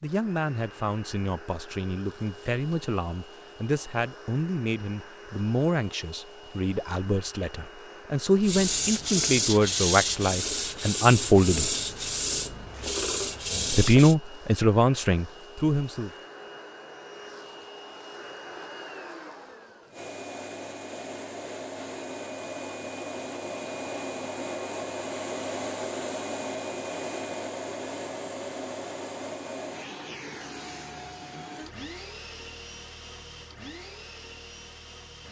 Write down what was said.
The young man had found Signor Pastrini looking very much alarmed, and this had only made him the more anxious to read Albert's letter, and so he went instantly towards the waxlight and unfolded it. Peppino, instead of answering, threw himself